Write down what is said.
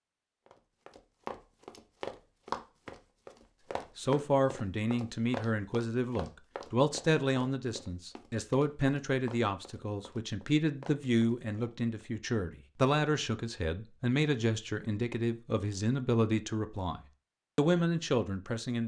So far from deigning to meet her inquisitive look, dwelt steadily on the distance, as though it penetrated the obstacles which impeded the view and looked into futurity. The latter shook his head, and made a gesture indicative of his inability to reply. The women and children pressing into